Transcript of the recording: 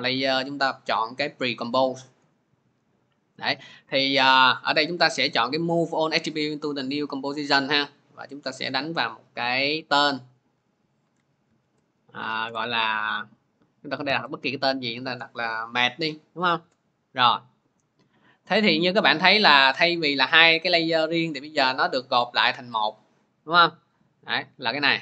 layer chúng ta chọn cái pre-compose. Đấy, thì ở đây chúng ta sẽ chọn cái move all attribute into the new composition ha, và chúng ta sẽ đánh vào một cái tên gọi là, chúng ta có thể đặt bất kỳ cái tên gì, chúng ta đặt là mệt đi, đúng không? Rồi, thế thì như các bạn thấy là thay vì là hai cái layer riêng thì bây giờ nó được gộp lại thành một, đúng không? Đấy, là cái này.